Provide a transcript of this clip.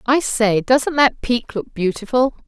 I say, doesn't that peak look beautiful?